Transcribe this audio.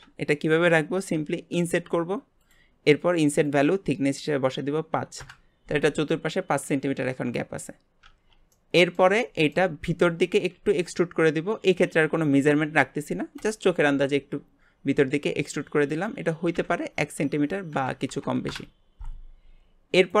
এটা কিভাবে রাখবো, সিম্পলি ইনসেট করব, এরপর ইনসেট ভ্যালু থিকনেস হিসেবে বসে দিব 5। তো এটা চতুর্পাশে 5 সেন্টিমিটার এখন গ্যাপ আছে। এরপরে এটা ভিতর দিকে একটু এক্সট্রুড করে দিব। এই ক্ষেত্রে আর কোনো মেজারমেন্ট রাখতেছি না, জাস্ট চোখের আন্দাজে একটু ভিতর দিকে এক্সট্রুড করে দিলাম। এটা হইতে পারে 1 সেন্টিমিটার বা কিছু কম বেশি। এরপর